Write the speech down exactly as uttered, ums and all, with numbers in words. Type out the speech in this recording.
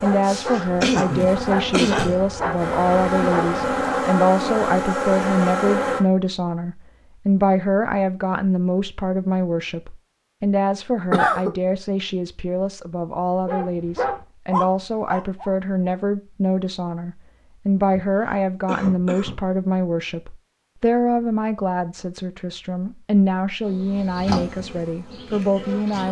And as for her, I dare say she is fearless above all other ladies, and also I prefer her never no dishonor, and by her I have gotten the most part of my worship. And as for her, I dare say she is peerless above all other ladies, and also I preferred her never no dishonor, and by her I have gotten the most part of my worship. Thereof am I glad, said Sir Tristram, and now shall ye and I make us ready, for both ye and I